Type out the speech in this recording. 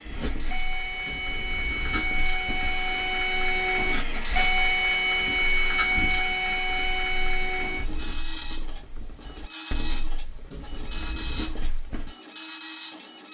(no speech)